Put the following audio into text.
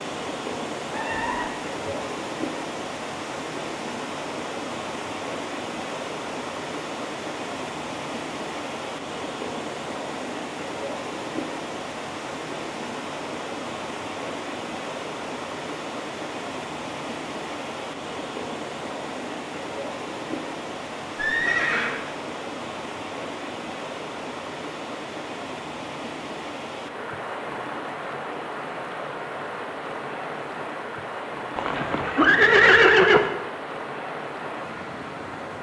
(no speech)